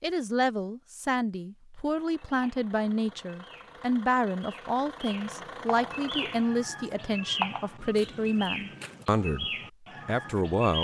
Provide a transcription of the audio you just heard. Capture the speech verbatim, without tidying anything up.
It is level, sandy, poorly planted by nature, and barren of all things likely to enlist the attention of predatory man. After a while,